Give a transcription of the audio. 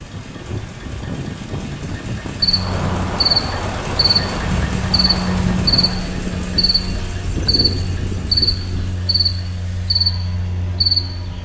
(no speech)